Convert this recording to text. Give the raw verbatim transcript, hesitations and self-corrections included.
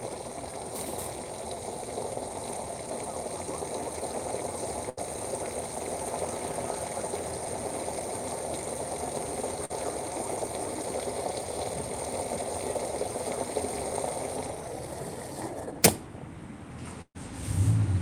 (no speech)